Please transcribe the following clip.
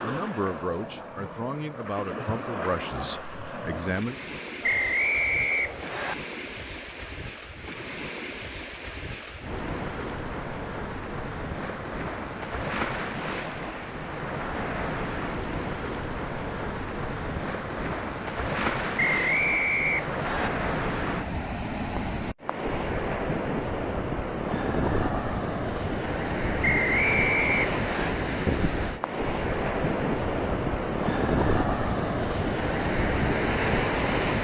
A number of roach are thronging about a clump of rushes. Examine.